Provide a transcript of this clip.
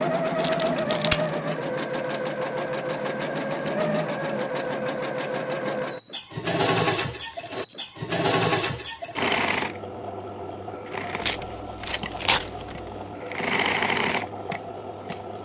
(no speech)